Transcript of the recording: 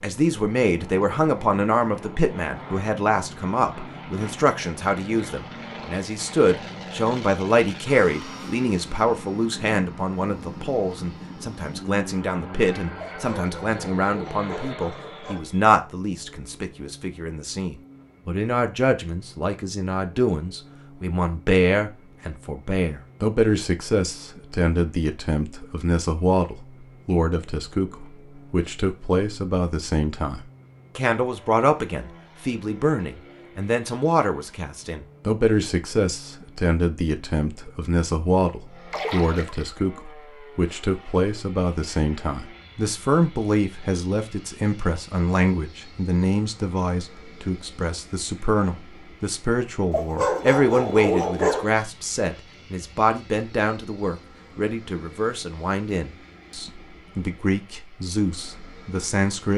As these were made, they were hung upon an arm of the pitman who had last come up, with instructions how to use them, and as he stood, shown by the light he carried, leaning his powerful loose hand upon one of the poles, and sometimes glancing down the pit, and sometimes glancing around upon the people, he was not the least conspicuous figure in the scene. But in our judgments, like as in our doings, we want bear and forbear. No better success attended the attempt of Nesahwadl, Lord of Tezcuco, which took place about the same time. Candle was brought up again, feebly burning, and then some water was cast in. No better success attended the attempt of Nesahwadl, Lord of Tezcuco, which took place about the same time. This firm belief has left its impress on language in the names devised to express the supernal, the spiritual war. Everyone waited with his grasp set and his body bent down to the work, ready to reverse and wind in. The Greek, Zeus, the Sanskrit,